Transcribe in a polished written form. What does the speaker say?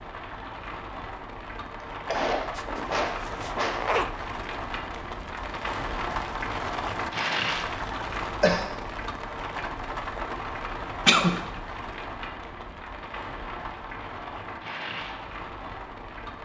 (no speech)